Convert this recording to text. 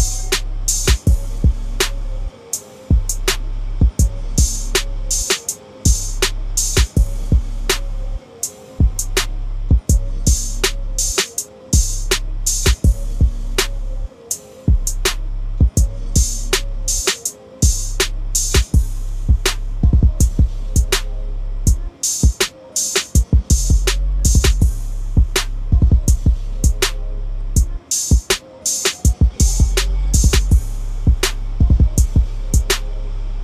(no speech)